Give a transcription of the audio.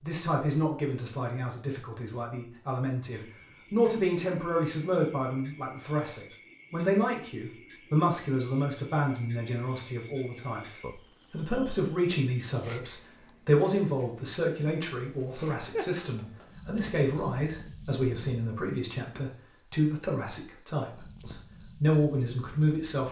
This type is not given to sliding out of difficulties like the Alimentive, nor to being temporarily submerged by them like the Thoracic. When they like you, the Musculars are the most abandoned in their generosity of all the types. For the purpose of reaching these suburbs, there was involved the circulatory or thoracic system, and this gave rise, as we have seen in the previous chapter, to the thoracic type. No organism could move itself